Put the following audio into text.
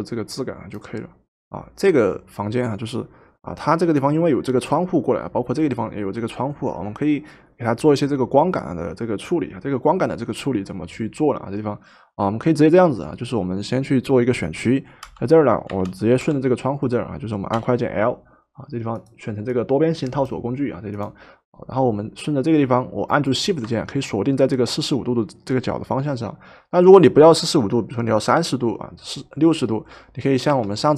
这个质感就可以了啊。这个房间啊，就是啊，它这个地方因为有这个窗户过来，包括这个地方也有这个窗户啊，我们可以给它做一些这个光感的这个处理。这个光感的这个处理怎么去做呢？这地方啊，我们可以直接这样子啊，就是我们先去做一个选区，在这儿呢，我直接顺着这个窗户这儿啊，就是我们按快键 L 啊，这地方选成这个多边形套索工具啊，这地方。然后我们顺着这个地方，我按住 Shift 键，可以锁定在这个45度的这个角的方向上。那如果你不要45度，比如说你要30度啊，60度，你可以像我们上